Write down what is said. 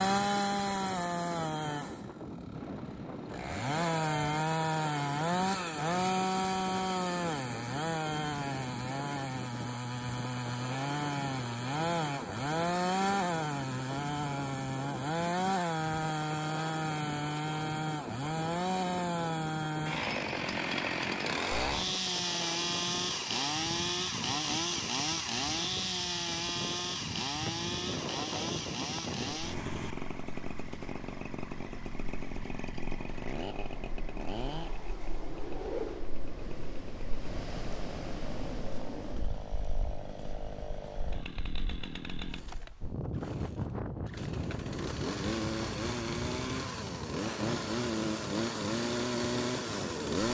(no speech)